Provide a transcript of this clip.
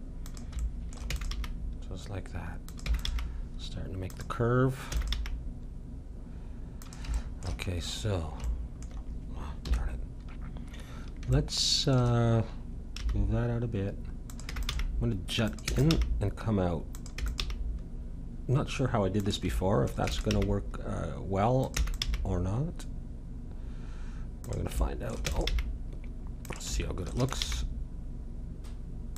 Just like that. Starting to make the curve. Okay, so darn it. Let's move that out a bit. I'm going to jut in and come out. I'm not sure how I did this before, if that's going to work well or not. We're going to find out though. Let's see how good it looks.